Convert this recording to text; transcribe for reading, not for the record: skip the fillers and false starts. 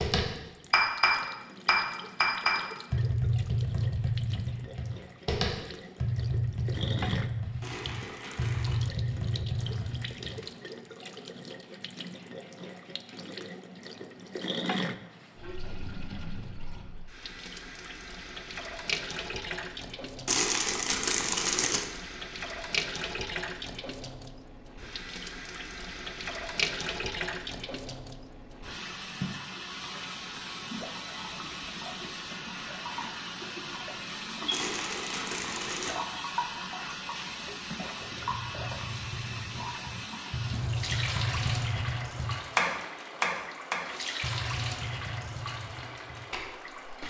(no speech)